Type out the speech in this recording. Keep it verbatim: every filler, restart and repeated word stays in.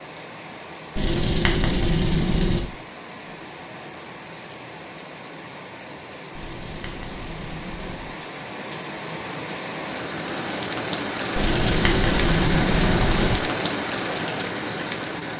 (no speech)